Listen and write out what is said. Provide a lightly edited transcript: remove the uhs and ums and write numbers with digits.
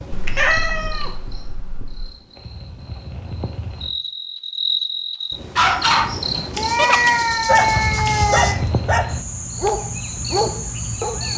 (no speech)